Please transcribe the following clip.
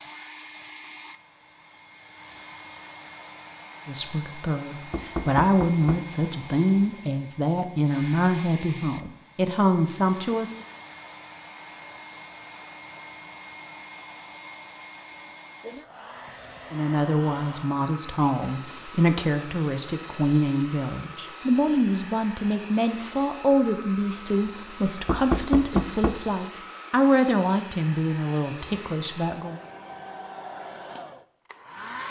Whisper the third, but I wouldn't let such a thing as that enter my happy home. It hung sumptuous, in an otherwise modest home in a characteristic Queen Anne village. The morning was one to make men far older than these two, most confident and full of life. I rather liked him being a little ticklish about going.